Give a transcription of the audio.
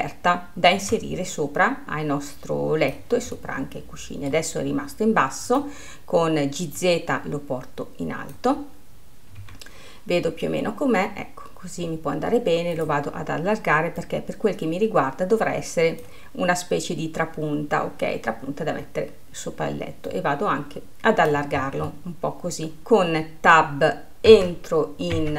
da inserire sopra al nostro letto e sopra anche i cuscini. Adesso è rimasto in basso, con GZ lo porto in alto, vedo più o meno com'è, ecco, così mi può andare bene. Lo vado ad allargare perché per quel che mi riguarda dovrà essere una specie di trapunta, ok, trapunta da mettere sopra il letto, e vado anche ad allargarlo un po' così. Con Tab entro in